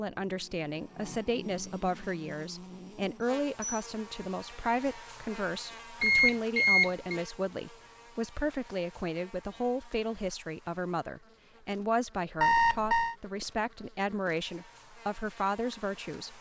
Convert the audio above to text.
understanding, a sedateness above her years, and early accustomed to the most private converse between Lady Elmwood and Miss Woodley, was perfectly acquainted with the whole fatal history of her mother, and was by her taught the respect and admiration of her father's virtues